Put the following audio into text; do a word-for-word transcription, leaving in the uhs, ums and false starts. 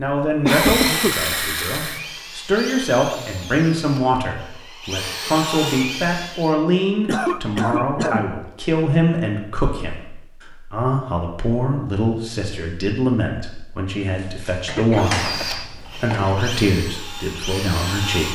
Now then, Gretel, stir yourself and bring some water. Let Hansel be fat or lean. Tomorrow I will kill him and cook him. Ah, how the poor little sister did lament when she had to fetch the water, and how her tears did flow down her cheeks.